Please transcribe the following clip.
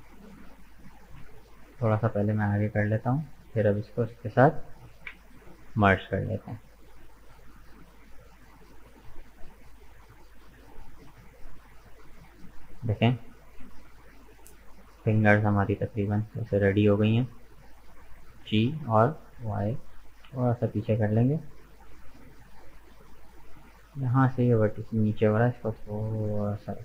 थोड़ा सा पहले मैं आगे कर लेता हूँ, फिर अब इसको इसके साथ मर्ज कर लेता हूँ। देखें फिंगर्स हमारी तकरीबन ऐसे रेडी हो गई हैं। जी और वाई थोड़ा सा पीछे कर लेंगे, यहाँ से ये वर्टिस नीचे वाला इसको थोड़ा सा